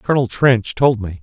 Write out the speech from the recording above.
Colonel Trench told me.